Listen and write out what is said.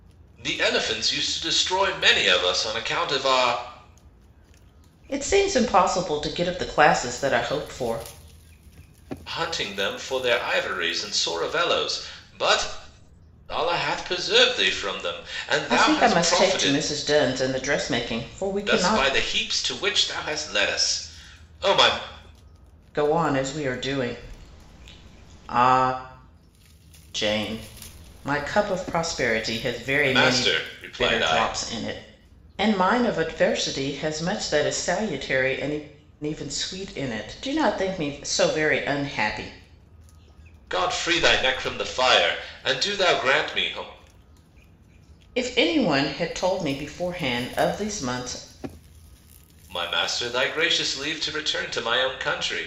The elephants used to destroy many of us on account of our... It seems impossible to get at the classes that I hoped for. Hunting them for their ivories and soravellos, but Allah hath preserved thee from them, and thou hast profited. I think I must take to Mrs. Dunn's and the dressmaking, for we thus cannot... by the heaps to which thou hast led us. Oh my... Go on as we are doing. Jane, my cup of prosperity has very many bitter drops in it, and mine of adversity has much that is salutary and even sweet in it. Do not think me so very unhappy. God free thy neck from the fire, and do thou grant me hope. If anyone had told me beforehand of these months, my master, thy gracious leave to return to my own country,